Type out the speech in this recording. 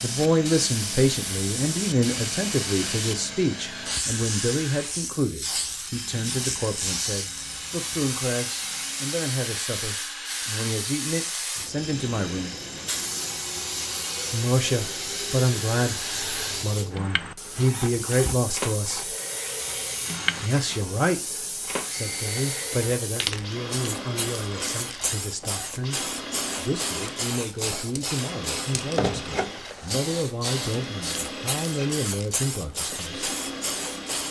The boy listened patiently and even attentively to this speech, and when Billy had concluded, he turned to the corporal and said, "Look through him, Craggs, and let him have his supper, and when he has eaten it, send him to my room." "No, chef, but I'm glad," muttered one. "He'd be a great loss to us." "Yes, you're right," said Billy, but evidently really unwilling assent to this doctrine. "This week we may go through tomorrow in Gloucester. Mother of I don't know how many American Gloucesters."